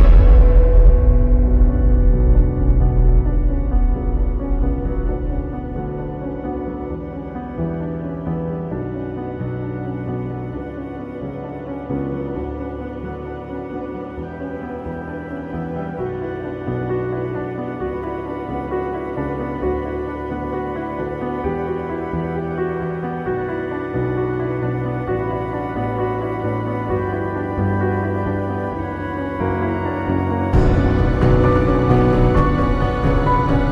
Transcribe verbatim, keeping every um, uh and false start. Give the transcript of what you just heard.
(no speech)